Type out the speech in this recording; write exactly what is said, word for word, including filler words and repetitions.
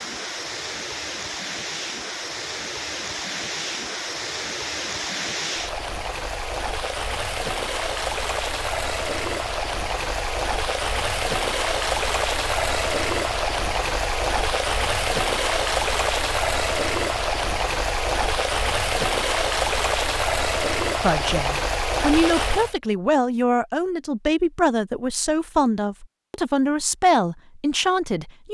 cried Jen, when you know perfectly well you're our own little baby brother that we're so fond of. Put of under a spell, enchanted.